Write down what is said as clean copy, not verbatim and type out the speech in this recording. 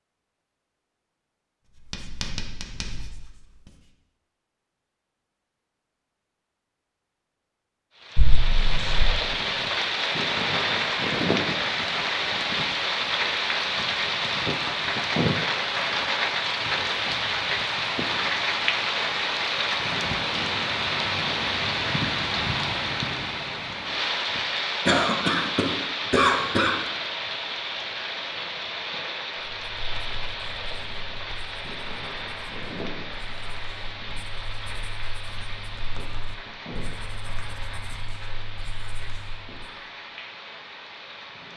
(no speech)